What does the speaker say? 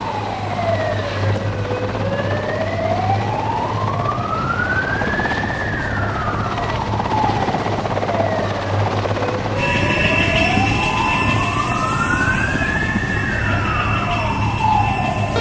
(no speech)